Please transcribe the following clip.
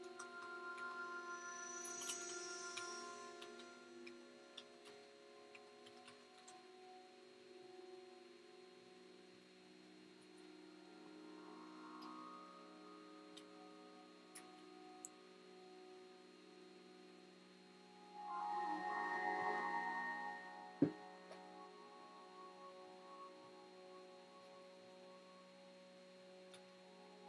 (no speech)